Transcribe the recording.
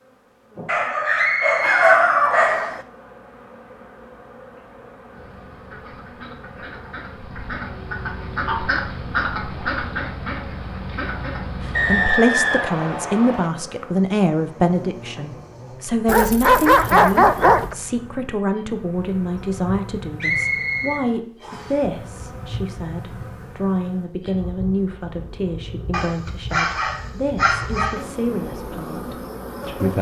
And placed the currants in the basket with an air of benediction. So there is nothing holy, secret or untoward in my desire to do this. Why, this, she said, drying the beginning of a new flood of tears she'd been going to shed. This is the serious part.